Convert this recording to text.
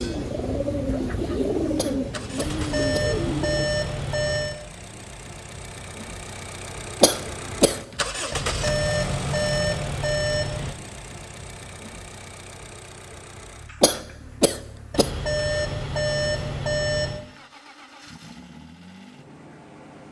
(no speech)